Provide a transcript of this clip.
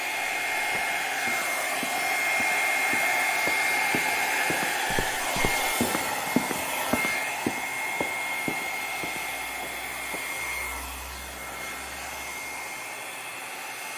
(no speech)